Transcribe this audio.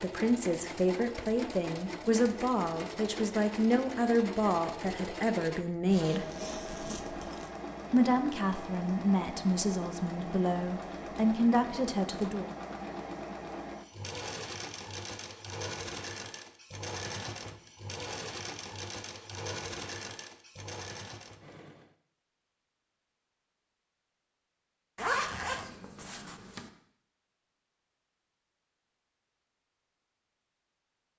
The prince's favorite plaything was a ball which was like no other ball that had ever been made. Madame Catherine met Mrs. Osmond below and conducted her to the door.